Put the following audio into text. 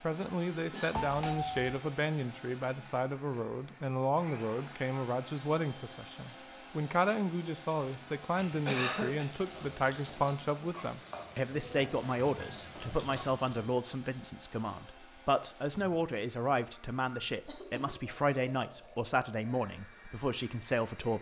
Presently they sat down in the shade of a banyan tree by the side of a road, and along the road came a Raja's wedding procession. When Kara and Guja saw this, they climbed into the tree and took the tiger's paunch up with them. I have this day got my orders to put myself under Lord St. Vincent's command. But as no order is arrived to man the ship, it must be Friday night or Saturday morning before she can sail for Torby.